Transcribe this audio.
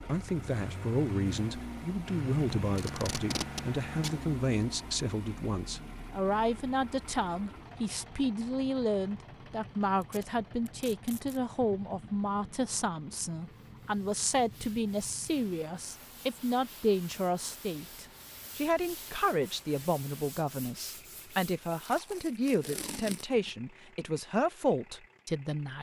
I think that, for all reasons, you would do well to buy the property and to have the conveyance settled at once. Arriving at the town, he speedily learned that Margaret had been taken to the home of Martha Sampson and was said to be in a serious, if not dangerous, state. She had encouraged the abominable governess, and if her husband had yielded to temptation, it was her fault, said the knight.